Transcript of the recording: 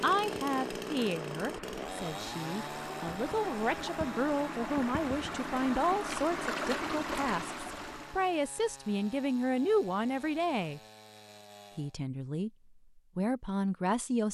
I have here, said she, a little wretch of a girl for whom I wish to find all sorts of difficult tasks. Pray assist me in giving her a new one every day. He tenderly, whereupon Graciosa